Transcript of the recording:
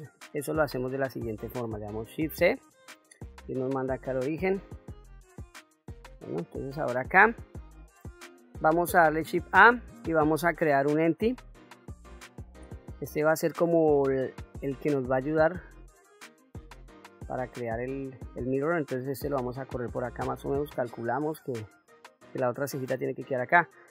Eso lo hacemos de la siguiente forma, le damos Shift C y nos manda acá al origen. Bueno, entonces ahora acá vamos a darle Shift A y vamos a crear un empty. Este va a ser como el que nos va a ayudar para crear el mirror. Entonces este lo vamos a correr por acá, más o menos calculamos que la otra cejita tiene que quedar acá.